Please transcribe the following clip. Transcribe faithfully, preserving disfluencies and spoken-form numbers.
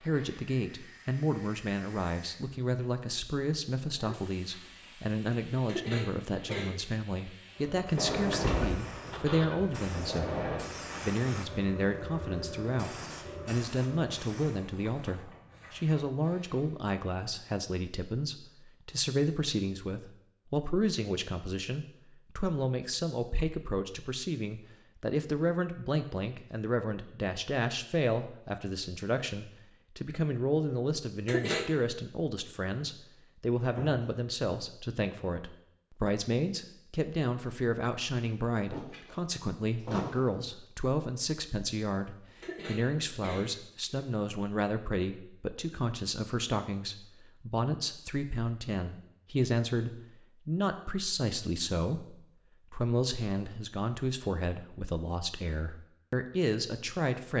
carriage at the gate, and Mortimer's man arrives, looking rather like a spurious Mephistopheles, and an unacknowledged member of that gentleman's family. Yet that can scarcely be, for they are older than himself. Veneering has been in their confidence throughout, and has done much to lure them to the altar. She has a large gold eye-glass, has Lady Tippins, to survey the proceedings with, while perusing which composition, Twemlow makes some opaque approach to perceiving that if the Reverend and the Reverend fail, after this introduction, to become enrolled in the list of Veneering's dearest and oldest friends, they will have none but themselves to thank for it. Bridesmaids, kept down for fear of outshining bride, consequently not girls, twelve and sixpence a yard. Veneering's flowers, snub-nosed one rather pretty, but too conscious of her stockings. Bonnets, three pound ten. He has answered, "Not precisely so." Twemlow's hand has gone to his forehead with a lost air. There is a tried French